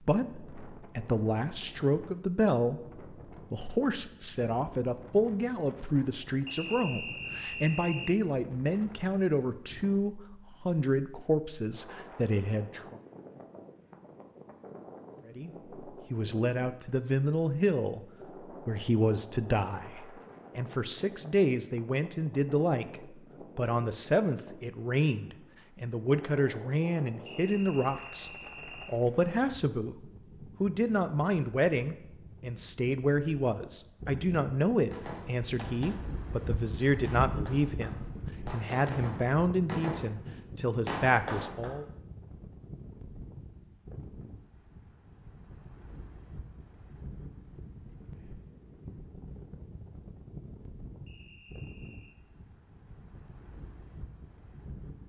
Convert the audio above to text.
But at the last stroke of the bell, the horse would set off at a full gallop through the streets of Rome, and by daylight men counted over 200 corpses that it had trodden. He was led out to the Viminal Hill, where he was to die. And for 6 days they went and did the like. But on the 7th it rained, and the woodcutters ran and hid in the rocks, all but Hassebu, who did not mind wetting, and stayed where he was. "I do not know it," answered he, but the vizier did not believe him, and had him bound and beaten till his back was all